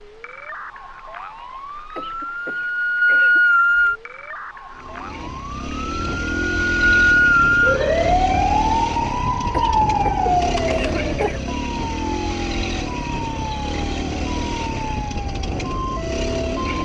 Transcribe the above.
(no speech)